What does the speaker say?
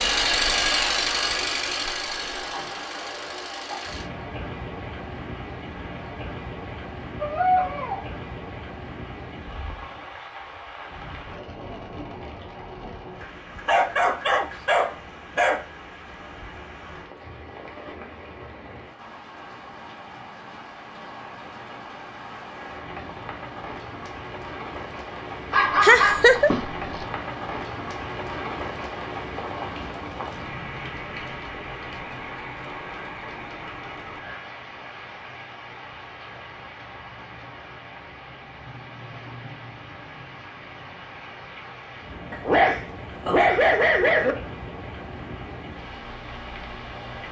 (no speech)